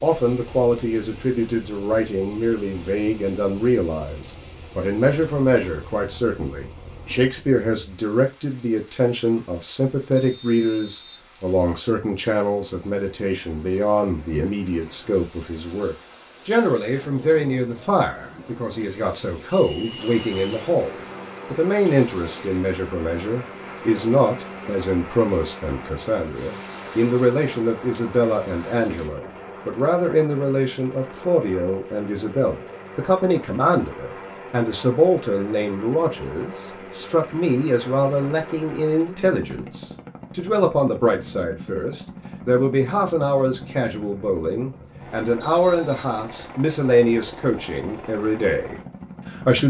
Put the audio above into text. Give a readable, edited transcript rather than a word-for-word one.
Often the quality is attributed to writing merely vague and unrealized, but in Measure for Measure, quite certainly, Shakespeare has directed the attention of sympathetic readers along certain channels of meditation beyond the immediate scope of his work. Generally from very near the fire, because he has got so cold waiting in the hall. But the main interest in Measure for Measure is not, as in Provost and Cassandra, in the relation of Isabella and Angelo, but rather in the relation of Claudio and Isabella. The company commander and a subaltern named Rogers struck me as rather lacking in intelligence. To dwell upon the bright side first, there will be half an hour's casual bowling and an hour and a half's miscellaneous coaching every day. I should